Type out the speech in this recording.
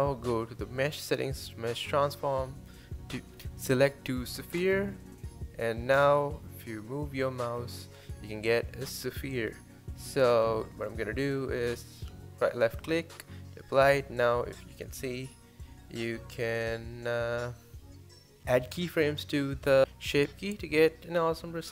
Now go to the mesh settings, mesh transform, select to sphere, and now if you move your mouse you can get a sphere. So what I'm gonna do is right left click, apply it. Now if you can see, you can add keyframes to the shape key to get an awesome result.